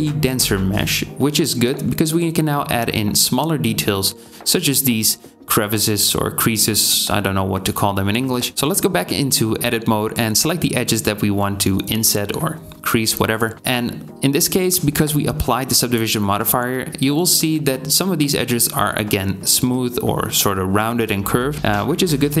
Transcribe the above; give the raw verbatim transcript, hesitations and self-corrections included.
denser mesh, which is good because we can now add in smaller details such as these crevices or creases. I don't know what to call them in English. So let's go back into edit mode and select the edges that we want to inset or crease, whatever. And in this case, because we applied the subdivision modifier, you will see that some of these edges are again smooth or sort of rounded and curved, uh, which is a good thing.